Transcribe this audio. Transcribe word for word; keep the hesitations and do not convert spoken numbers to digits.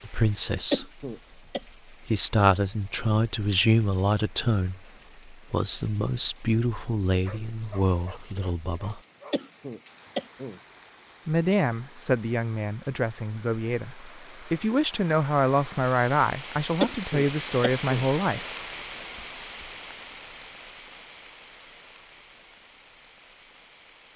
The princess," he started, and tried to resume a lighter tone, "was the most beautiful lady in the world, little Baba." "Madame," said the young man, addressing Zobeida, "if you wish to know how I lost my right eye, I shall have to tell you the story of my whole life."